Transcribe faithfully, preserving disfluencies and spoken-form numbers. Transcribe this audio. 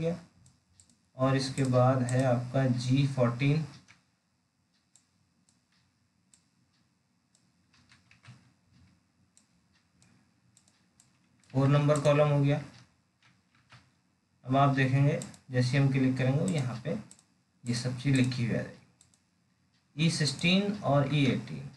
है। और इसके बाद है आपका जी फोर्टीन, फोर नंबर कॉलम हो गया। अब आप देखेंगे जैसे हम क्लिक करेंगे यहाँ पे ये सब चीज़ लिखी हुई आ जाएगी। ई सिक्सटीन और ई एटीन